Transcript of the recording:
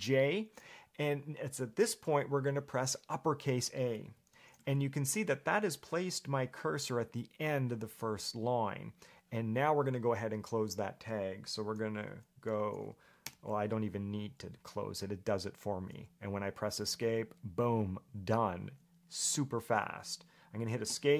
J. And it's at this point we're going to press uppercase A. And you can see that that has placed my cursor at the end of the first line. And now we're going to go ahead and close that tag. So we're going to go, well, I don't even need to close it. It does it for me. And when I press escape, boom, done. Super fast. I'm going to hit escape.